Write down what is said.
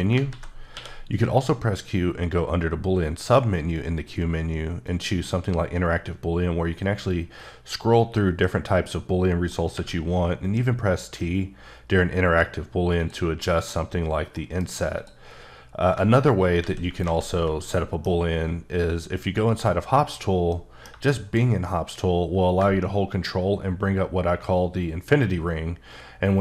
menu. You could also press Q and go under the Boolean submenu in the Q menu and choose something like interactive Boolean, where you can actually scroll through different types of Boolean results that you want, and even press T during interactive Boolean to adjust something like the inset. Another way that you can also set up a Boolean is if you go inside of Hops Tool, just being in Hops Tool will allow you to hold control and bring up what I call the infinity ring. And